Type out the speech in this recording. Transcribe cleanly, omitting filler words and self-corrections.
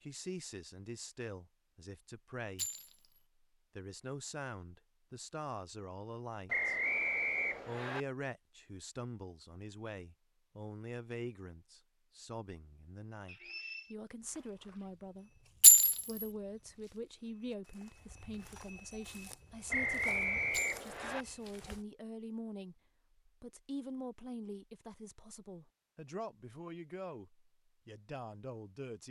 She ceases and is still, as if to pray. There is no sound, the stars are all alight. Only a wretch who stumbles on his way, only a vagrant, sobbing in the night. You are considerate of my brother, were the words with which he reopened this painful conversation. I see it again, just as I saw it in the early morning, but even more plainly, if that is possible. A drop before you go, you darned old dirty